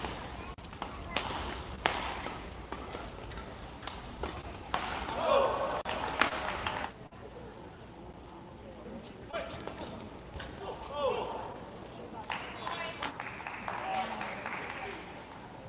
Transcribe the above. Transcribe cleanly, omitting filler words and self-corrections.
(no speech)